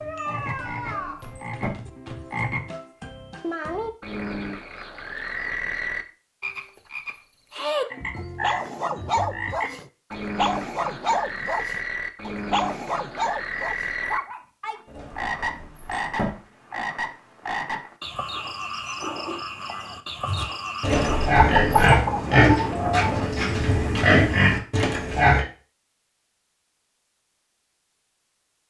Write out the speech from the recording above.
(no speech)